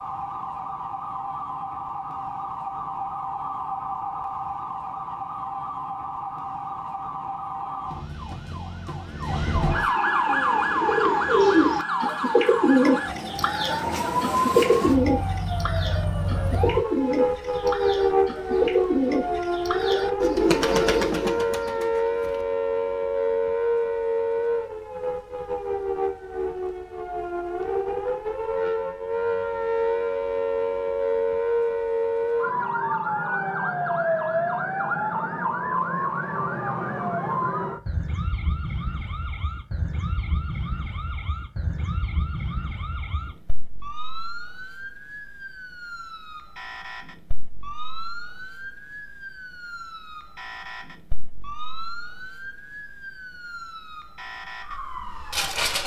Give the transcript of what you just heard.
(no speech)